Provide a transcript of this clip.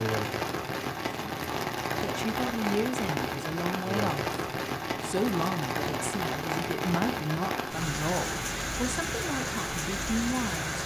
But you got the year's end was a long way off. So long that it seemed as if it might not come at all, or something might happen between whiles.